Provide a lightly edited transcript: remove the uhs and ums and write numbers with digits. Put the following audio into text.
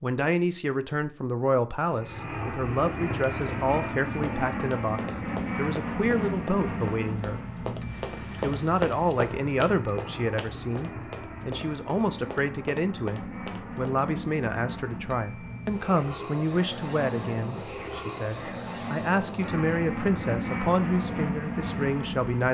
When Dionysia returned from the royal palace, with her lovely dresses all carefully packed in a box, there was a queer little boat awaiting her. It was not at all like any other boat she had ever seen, and she was almost afraid to get into it, when Labismena asked her to try it. "The time comes when you wish to wed again," she said. "I ask you to marry a princess upon whose finger this ring shall be neither